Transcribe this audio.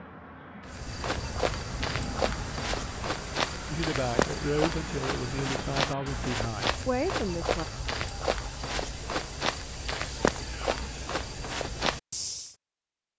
To the back, it rose until it was nearly 5,000 feet high. Sway from this one.